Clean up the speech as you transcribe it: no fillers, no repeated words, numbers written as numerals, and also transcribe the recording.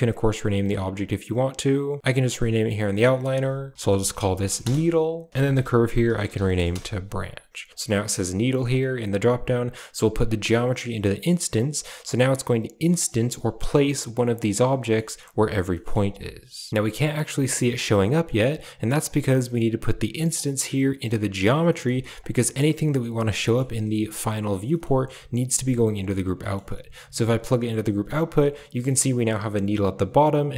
You can of course rename the object if you want to. I can just rename it here in the outliner. So I'll just call this needle. And then the curve here, I can rename to branch. So now it says needle here in the dropdown. So we'll put the geometry into the instance. So now it's going to instance or place one of these objects where every point is. Now we can't actually see it showing up yet. And that's because we need to put the instance here into the geometry, because anything that we want to show up in the final viewport needs to be going into the group output. So if I plug it into the group output, you can see we now have a needle at the bottom